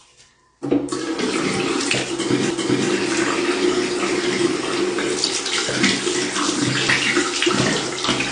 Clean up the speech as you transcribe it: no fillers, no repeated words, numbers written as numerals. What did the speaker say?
(no speech)